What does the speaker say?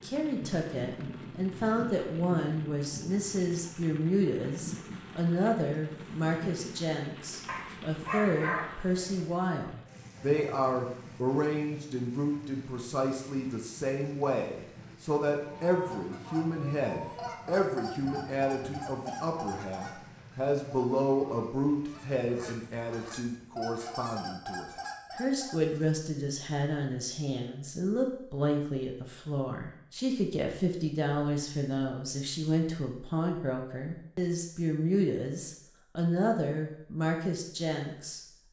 Carrie took it and found that one was Mrs. Bermudez, another Marcus Jenks, a third Percy Weil. They are arranged and grouped in precisely the same way, so that every human head, every human attitude of the upper half has below a brute heads and attitude corresponding to it. Hurstwood rested his head on his hands and looked blankly at the floor. She could get $50 for those if she went to a pawnbroker. Mrs. Bermudez, another Marcus Jenks,